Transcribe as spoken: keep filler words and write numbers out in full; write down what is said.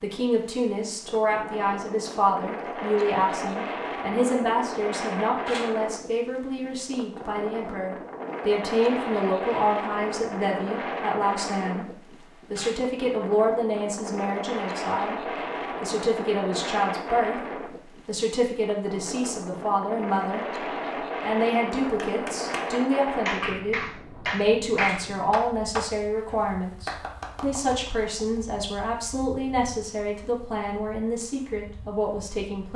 The king of Tunis tore out the eyes of his father, Muley Asim, and his ambassadors have not been the less favorably received by the emperor. They obtained from the local archives at Vevey at Lausanne the certificate of Lord Linnaeus's marriage in exile, the certificate of his child's birth, the certificate of the decease of the father and mother, and they had duplicates, duly authenticated, made to answer all necessary requirements. Only such persons as were absolutely necessary to the plan were in the secret of what was taking place.